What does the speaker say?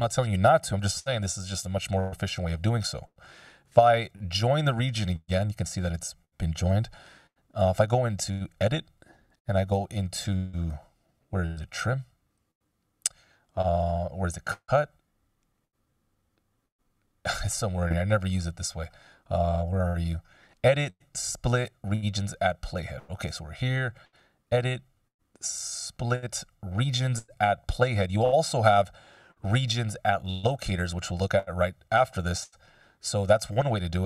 not telling you not to. I'm just saying this is just a much more efficient way of doing so. If I join the region again, you can see that it's been joined. If I go into edit and I go into, where is it, trim? Where is it, cut? It's somewhere in here. I never use it this way. Where are you? Edit, split, regions at playhead. Okay, so we're here. Edit, split, regions at playhead. You also have regions at locators, which we'll look at right after this. So that's one way to do it.